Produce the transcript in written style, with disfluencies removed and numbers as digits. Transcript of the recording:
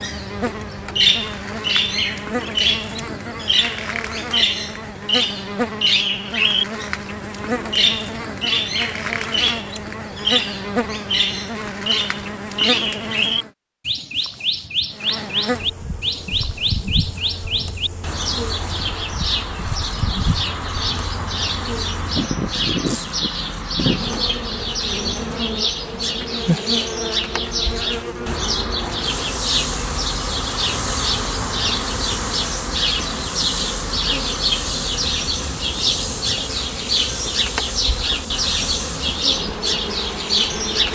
(no speech)